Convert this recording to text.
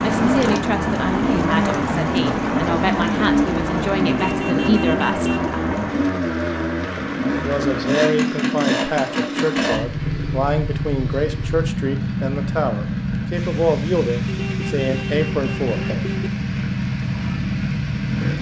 "I sincerely trust that I may, madam," said he, and I'll bet my hat he was enjoying it better than either of us. It was a very confined patch of churchyard, lying between Grace Church Street and the Tower, capable of yielding, say, an apron full of hay.